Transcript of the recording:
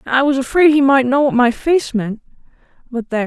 I was afraid he might know what my face meant. But there,